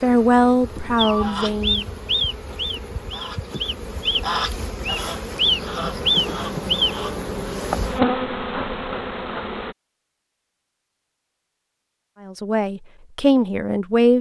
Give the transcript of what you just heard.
Farewell, proud Zane. Miles away, came here and waved